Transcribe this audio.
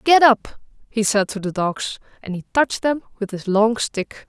"Get up," he said to the dogs, and he touched them with his long stick.